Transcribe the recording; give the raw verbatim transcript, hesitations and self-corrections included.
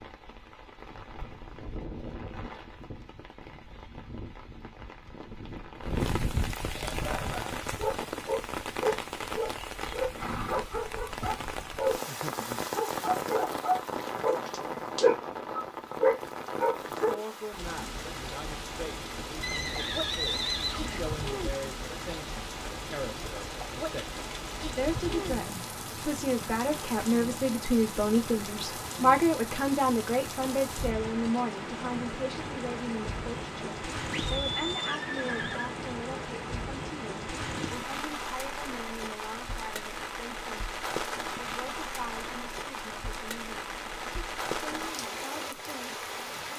His battered cap nervously between his bony fingers. Margaret would come down the great sunbed stairway in the morning to find him patiently waiting in the coach chair. They would end the afternoon with glass and little cake and some tea, and something tired and man in the long shadow of the spring sunset, with rows of flowers in the street market in the east.